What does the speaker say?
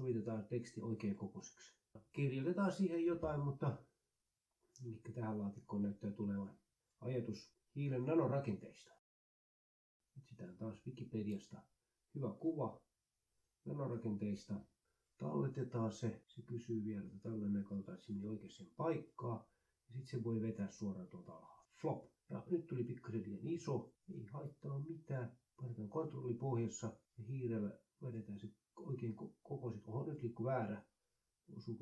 Sovitetaan teksti oikein kokoiseksi. Kirjoitetaan siihen jotain, mutta eli tähän laatikkoon näyttää tulevan ajatus hiilen nanorakenteista. Etsitään taas Wikipediasta hyvä kuva nanorakenteista. Talletetaan se. Se kysyy vielä, että tallenne kaltaisiin oikeaan paikkaan. Ja sitten se voi vetää suoraan tuolta alhaalta. Flop. Ja nyt tuli pikkasen liian iso. Ei haittaa mitään. Painetaan kontrolli pohjassa ja hiirellä vedetään se oikein kokoiseksi. Oho, nyt liikkuu väärä.